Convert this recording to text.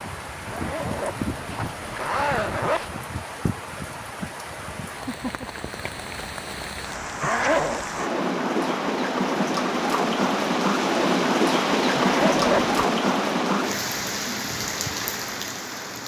(no speech)